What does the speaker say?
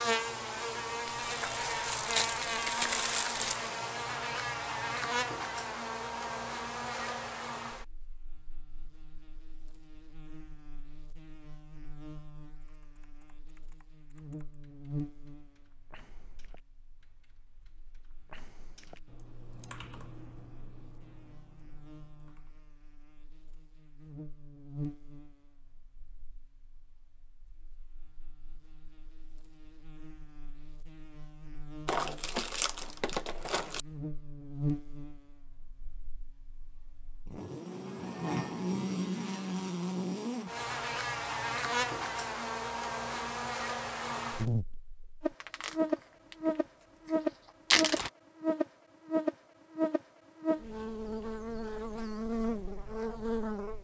(no speech)